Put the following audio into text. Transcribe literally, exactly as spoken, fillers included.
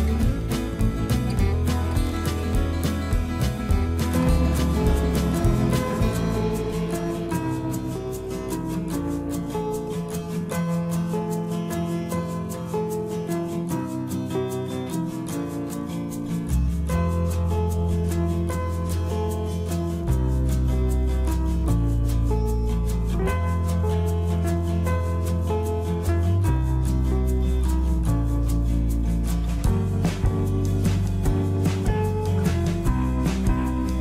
(no speech)